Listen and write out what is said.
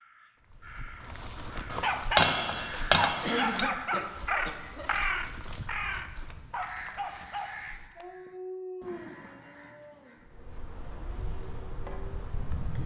(no speech)